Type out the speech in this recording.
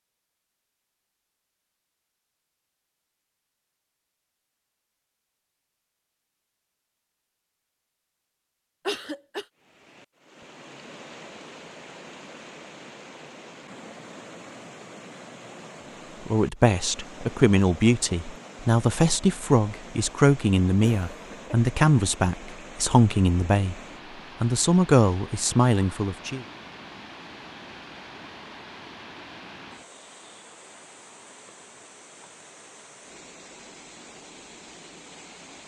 Or at best, a criminal beauty. Now the festive frog is croaking in the mere, and the canvasback is honking in the bay, and the summer girl is smiling full of cheer.